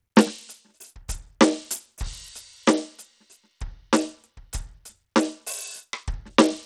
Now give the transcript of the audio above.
(no speech)